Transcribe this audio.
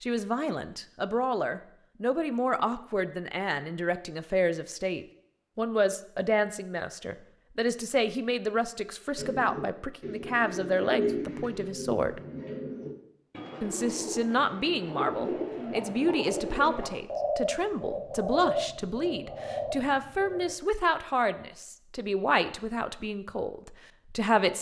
She was violent, a brawler. Nobody more awkward than Anne in directing affairs of state. One was a dancing master. That is to say, he made the rustics frisk about by pricking the calves of their legs with the point of his sword. It consists in not being marble. Its beauty is to palpitate, to tremble, to blush, to bleed, to have firmness without hardness, to be white without being cold, to have its